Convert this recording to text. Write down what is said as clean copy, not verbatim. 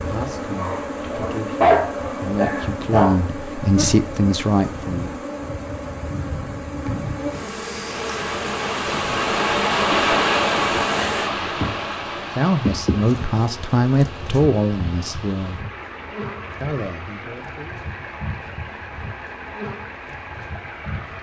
Ask him to forgive you and make you clean and set things right for you. Thou hast no pastime at all in this world. Shall thou be joyful?